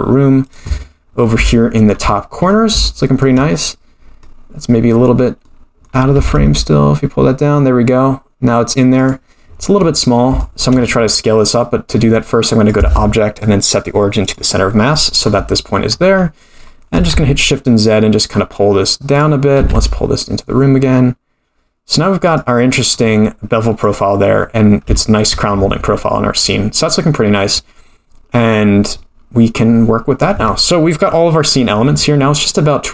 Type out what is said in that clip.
room over here in the top corners. It's looking pretty nice. That's maybe a little bit out of the frame still. If you pull that down, there we go. Now it's in there. It's a little bit small, so I'm going to try to scale this up, but to do that first, I'm going to go to Object and then set the origin to the center of mass so that this point is there. I'm just going to hit Shift and Z and just kind of pull this down a bit. Let's pull this into the room again. So now we've got our interesting bevel profile there, and it's nice crown molding profile in our scene. So that's looking pretty nice, and we can work with that now. So we've got all of our scene elements here. Now it's just about